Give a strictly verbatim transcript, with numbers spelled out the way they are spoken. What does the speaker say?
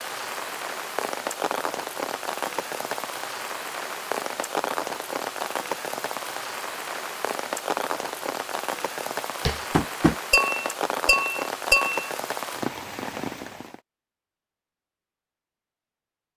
(no speech)